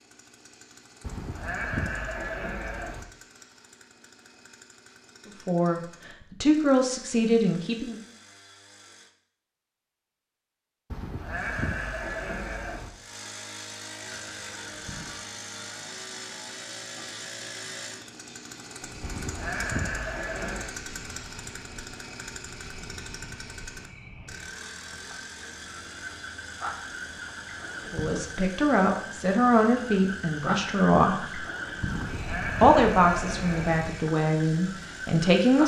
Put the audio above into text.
4. The 2 girls succeeded in keeping... Liz picked her up, set her on her feet, and brushed her off. All their boxes from the back of the wagon, and taking the